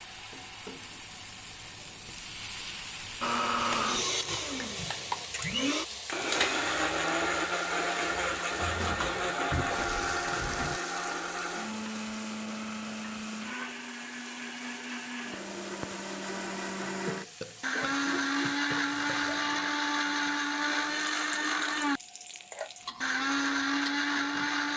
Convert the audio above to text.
(no speech)